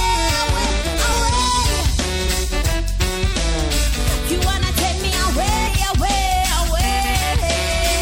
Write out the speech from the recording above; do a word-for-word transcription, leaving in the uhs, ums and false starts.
(no speech)